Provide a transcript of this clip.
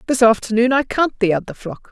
This afternoon I can't the other flock.